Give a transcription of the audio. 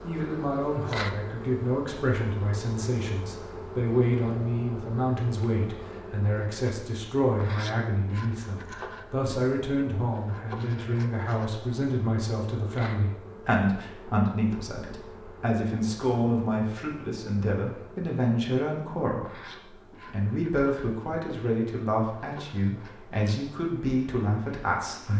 Even in my own heart I could give no expression to my sensations. They weighed on me with a mountain's weight, and their excess destroyed my agony beneath them. Thus I returned home, and entering the house, presented myself to the family. And underneath was added, as if in scorn of my fruitless endeavour, an adventure and quarrel. And we both were quite as ready to laugh at you as you could be to laugh at us. I